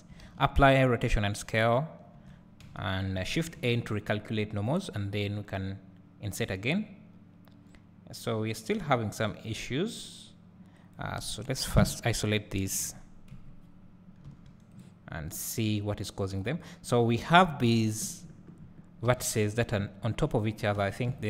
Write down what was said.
Apply a rotation and scale, and Shift N to recalculate normals, and then we can insert again. So we're still having some issues. So let's first isolate these and see what is causing them. So we have these vertices that are on top of each other. I think